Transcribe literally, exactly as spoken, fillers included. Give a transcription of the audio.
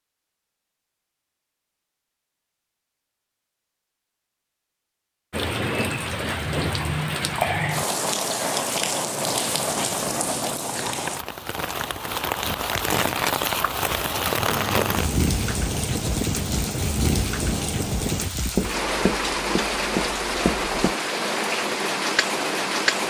(no speech)